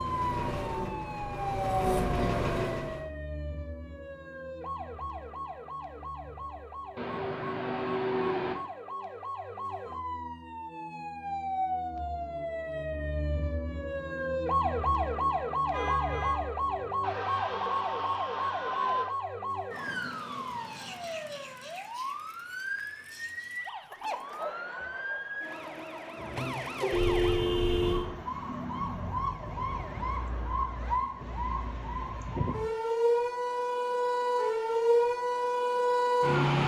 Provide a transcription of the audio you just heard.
(no speech)